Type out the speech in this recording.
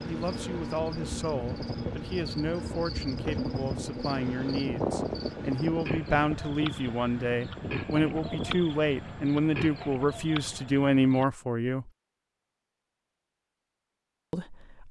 He loves you with all his soul, but he has no fortune capable of supplying your needs, and he will be bound to leave you one day, when it will be too late, and when the Duke will refuse to do any more for you.